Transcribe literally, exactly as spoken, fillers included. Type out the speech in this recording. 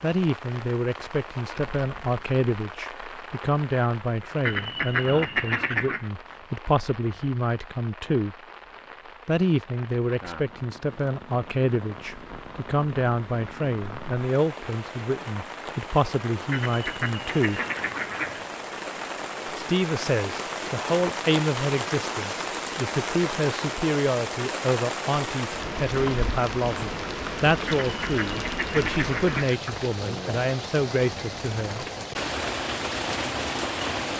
That evening they were expecting Stepan Arkadyevitch to come down by train, and the old prince had written that possibly he might come too. That evening they were expecting Stepan Arkadyevitch to come down by train, and the old prince had written that possibly he might come too. Stiva says the whole aim of her existence is to prove her superiority over Auntie Katerina Pavlovna. That's all true, but she's a good-natured woman, and I am so grateful to her.